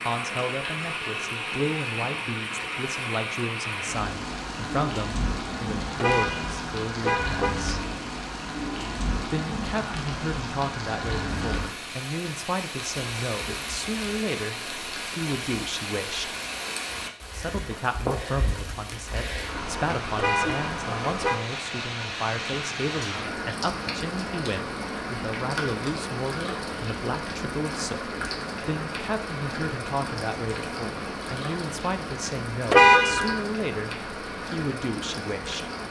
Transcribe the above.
Hans held up a necklace of blue and white beads that glistened like jewels in the sun, and from them came a glorious silvery promise. The captain had heard him talking that way before, and knew in spite of his saying no that sooner or later he would do as she wished. He settled the cap more firmly upon his head, spat upon his hands, and once more, sweeping the fireplace, gave a leap, and up the chimney he went, with a rattle of loose mortar and a black trickle of soot. The captain had heard him talking that way before, and knew in spite of his saying no that sooner or later he would do as she wished.